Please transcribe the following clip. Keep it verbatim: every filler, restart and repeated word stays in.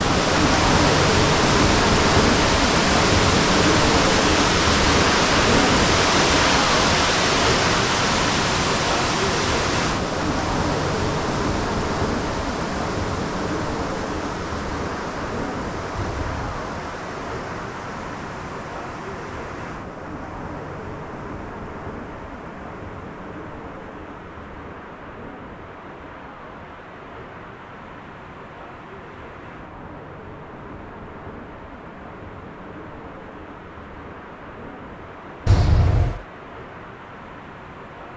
(no speech)